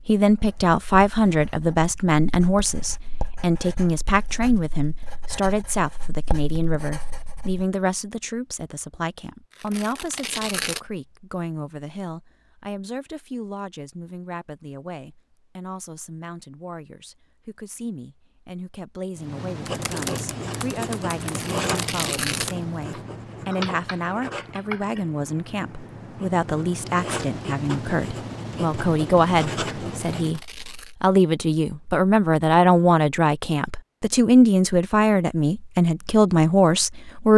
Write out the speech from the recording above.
He then picked out 500 of the best men and horses, and taking his pack train with him, started south for the Canadian River, leaving the rest of the troops at the supply camp. On the opposite side of the creek, going over the hill, I observed a few lodges moving rapidly away, and also some mounted warriors, who could see me, and who kept blazing away with their guns. 3 other wagons usually followed in the same way, and in half an hour, every wagon was in camp, without the least accident having occurred. "Well, Cody, go ahead," said he. "I'll leave it to you, but remember that I don't want a dry camp." The 2 Indians who had fired at me and had killed my horse were